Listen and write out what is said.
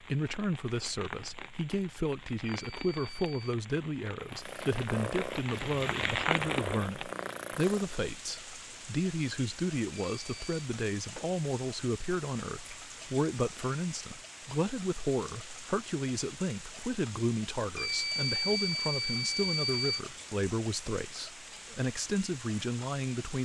In return for this service, he gave Philoctetes a quiver full of those deadly arrows that had been dipped in the blood of the Hydra of Vernon. They were the Fates, deities whose duty it was to thread the days of all mortals who appeared on earth, were it but for an instant. Glutted with horror, Hercules at length quitted gloomy Tartarus, and beheld in front of him still another river. Labor was Thrace, an extensive region lying between